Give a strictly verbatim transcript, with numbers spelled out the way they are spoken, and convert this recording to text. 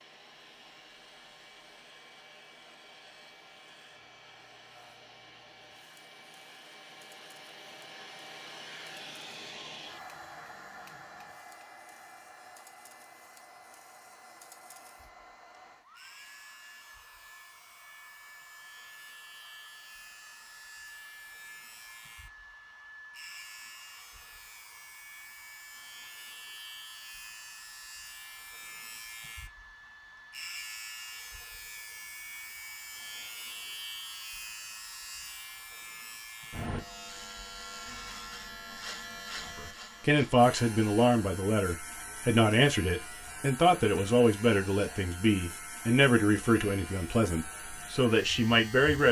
Ken Fox had been alarmed by the letter, had not answered it, and thought that it was always better to let things be, and never to refer to anything unpleasant, so that she might very readily